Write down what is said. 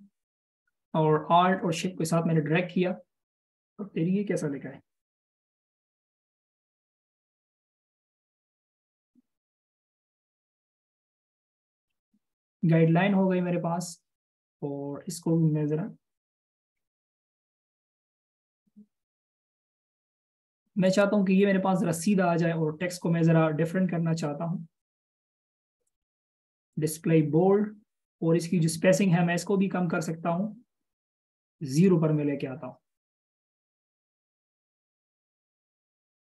और Alt और Shift के साथ मैंने ड्रैग किया और तेरी ये कैसा लिखा है, गाइडलाइन हो गई मेरे पास। और इसको भी मैं जरा मैं चाहता हूं कि ये मेरे पास जरा सीधा आ जाए और टेक्स्ट को मैं जरा डिफरेंट करना चाहता हूं। डिस्प्ले बोल्ड और इसकी जो स्पेसिंग है मैं इसको भी कम कर सकता हूं, 0 पर मैं लेके आता हूं।